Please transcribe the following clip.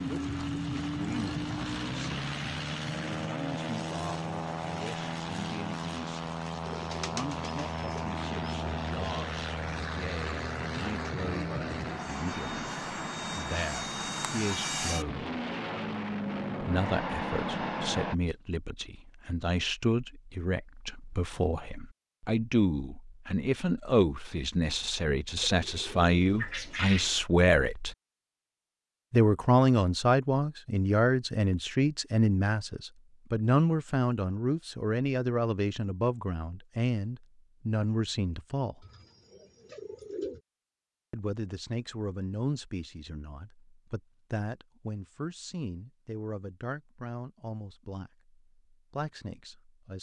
Another effort set me at liberty, and I stood erect before him. I do, and if an oath is necessary to satisfy you, I swear it. They were crawling on sidewalks, in yards, and in streets, and in masses, but none were found on roofs or any other elevation above ground, and none were seen to fall. Whether the snakes were of a known species or not, but that, when first seen, they were of a dark brown, almost black. Black snakes, as